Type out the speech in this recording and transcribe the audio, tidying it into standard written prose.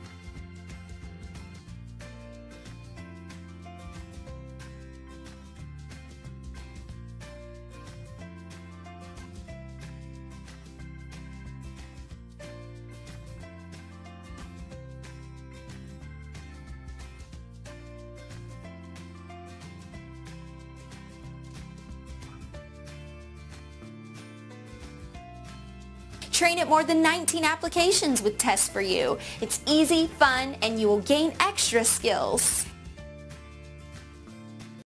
Train at more than 19 applications with Test For You. It's easy, fun, and you will gain extra skills.